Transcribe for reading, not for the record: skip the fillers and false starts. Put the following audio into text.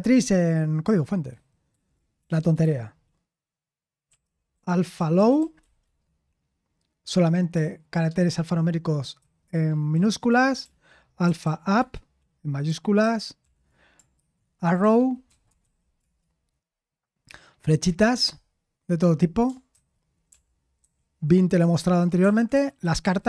Matriz en código fuente. La tontería. Alpha-low. Solamente caracteres alfanuméricos en minúsculas. Alpha-up en mayúsculas. Arrow. Flechitas de todo tipo. Bin te lo he mostrado anteriormente. Las cartas.